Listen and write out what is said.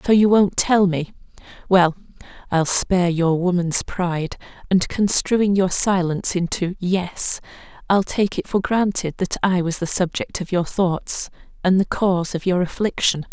though you won't tell me. Well, I'll spare your woman's pride, and construing your silence into yes, I'll take it for granted that I was the subject of your thoughts, and the cause of your affliction.